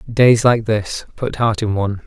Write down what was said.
Days like this put heart in one.